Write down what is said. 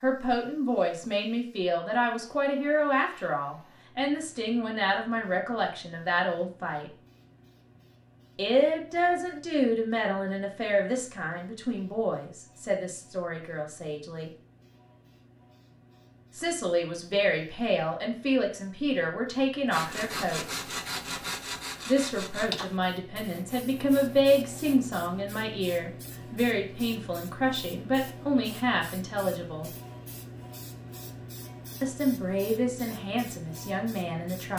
Her potent voice made me feel that I was quite a hero after all, and the sting went out of my recollection of that old fight. "It doesn't do to meddle in an affair of this kind between boys," said the Story Girl sagely. Cicely was very pale, and Felix and Peter were taking off their coats. This reproach of my dependence had become a vague sing-song in my ear, very painful and crushing, but only half intelligible. "The bravest and handsomest young man in the tribe